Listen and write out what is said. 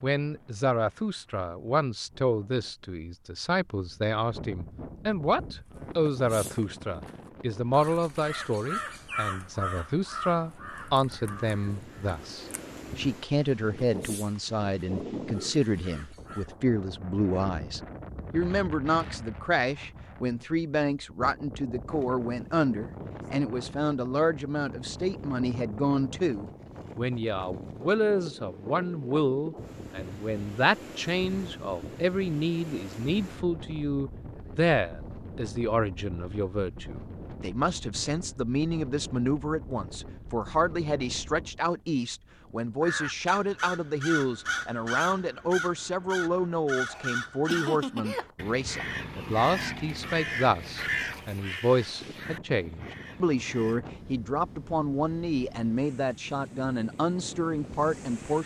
When Zarathustra once told this to his disciples, they asked him, "And what, O Zarathustra, is the moral of thy story?" And Zarathustra answered them thus. She canted her head to one side and considered him with fearless blue eyes. You remember, Knox, the crash when 3 banks rotten to the core went under, and it was found a large amount of state money had gone too. When ye are willers of one will, and when that change of every need is needful to you, there is the origin of your virtue. They must have sensed the meaning of this maneuver at once, for hardly had he stretched out east when voices shouted out of the hills, and around and over several low knolls came 40 horsemen racing. At last he spake thus, and his voice had changed. Doubly sure, he dropped upon one knee and made that shotgun an unstirring part and portion